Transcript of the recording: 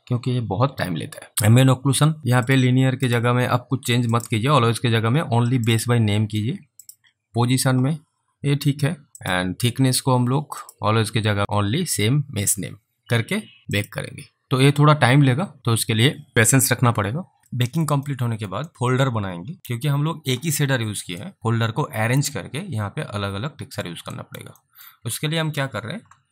क्योंकि ये बहुत टाइम लेता है। मेन ओक्लूशन यहाँ पे लीनियर के जगह में आप कुछ चेंज मत कीजिए, ऑलवेज के जगह में ओनली बेस बाय नेम कीजिए। पोजीशन में ये ठीक है, एंड थिकनेस को हम लोग ऑलवेज के जगह ओनली सेम बेस नेम करके बेक करेंगे। तो ये थोड़ा टाइम लेगा, तो उसके लिए पेशेंस रखना पड़ेगा। बेकिंग कंप्लीट होने के बाद फोल्डर बनाएंगे, क्योंकि हम लोग एक ही शेडर यूज किया है। फोल्डर को अरेंज करके यहाँ पे अलग अलग टेक्सचर यूज करना पड़ेगा। उसके लिए हम क्या कर रहे हैं,